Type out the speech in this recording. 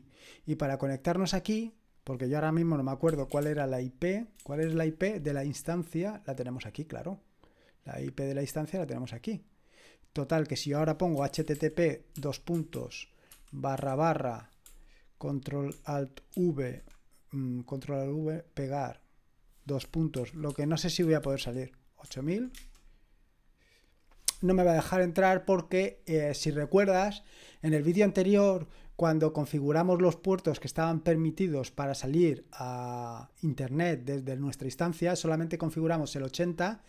Y para conectarnos aquí, porque yo ahora mismo no me acuerdo cuál era la IP, cuál es la IP de la instancia, la tenemos aquí, claro. La IP de la instancia la tenemos aquí. Total, que si yo ahora pongo http:// control alt v, pegar, lo que no sé si voy a poder salir, 8000. No me va a dejar entrar porque, si recuerdas, en el vídeo anterior, cuando configuramos los puertos que estaban permitidos para salir a internet desde nuestra instancia, solamente configuramos el 80